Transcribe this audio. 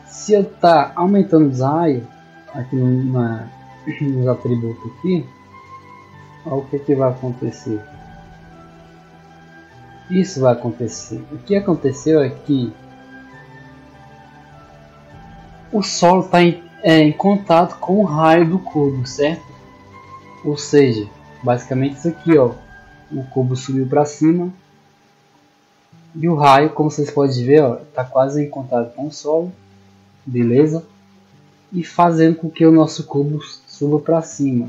Se eu estar aumentando o design aqui nos atributos aqui, olha o que vai acontecer. Isso vai acontecer. O que aconteceu é que o solo está em contato com o raio do cubo, certo? Ou seja, basicamente isso aqui, ó, o cubo subiu para cima e o raio, como vocês podem ver, ó, está quase em contato com o solo, beleza? E fazendo com que o nosso cubo suba para cima.